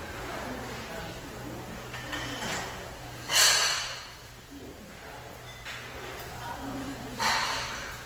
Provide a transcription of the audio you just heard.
(no speech)